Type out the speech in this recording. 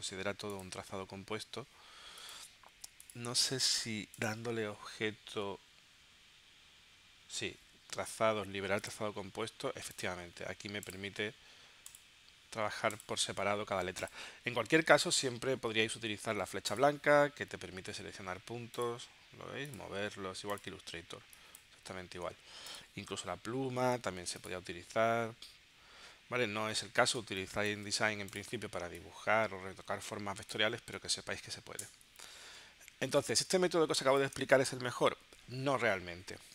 considera todo un trazado compuesto. No sé si dándole objeto, sí, trazados, liberar trazado compuesto, efectivamente, aquí me permite trabajar por separado cada letra. En cualquier caso, siempre podríais utilizar la flecha blanca, que te permite seleccionar puntos, ¿lo veis? Moverlos, igual que Illustrator, exactamente igual. Incluso la pluma también se podría utilizar. Vale, no es el caso utilizar InDesign en principio para dibujar o retocar formas vectoriales, pero que sepáis que se puede. Entonces, ¿este método que os acabo de explicar es el mejor? No realmente.